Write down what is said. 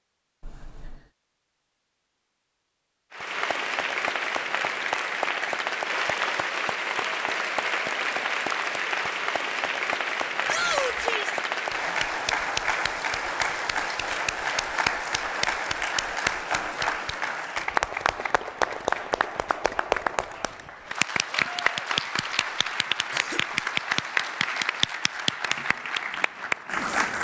(no speech)